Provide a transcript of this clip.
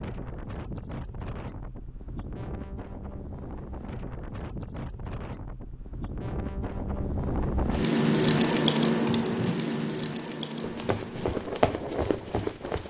(no speech)